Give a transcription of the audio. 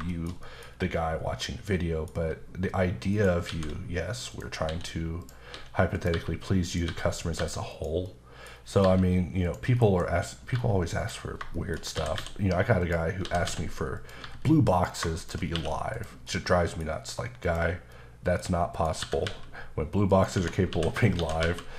you, the guy watching the video, but the idea of you, yes, we're trying to hypothetically please you, the customers as a whole. So I mean, you know, people always ask for weird stuff. You know, I got a guy who asked me for blue boxes to be live, which it drives me nuts. Like, guy, that's not possible. When blue boxes are capable of being live,